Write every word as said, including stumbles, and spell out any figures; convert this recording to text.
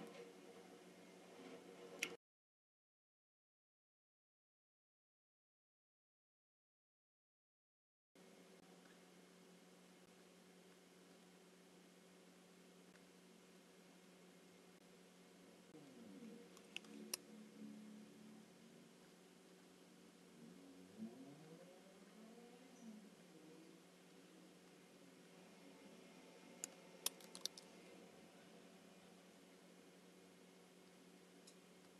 (no speech)